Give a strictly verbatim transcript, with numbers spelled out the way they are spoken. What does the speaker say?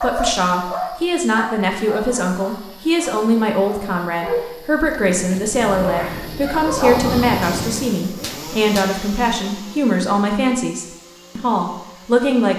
But pshaw, he is not the nephew of his uncle. He is only my old comrade, Herbert Grayson, the sailor lad, who comes here to the madhouse to see me, and out of compassion, humors all my fancies. Hall, looking like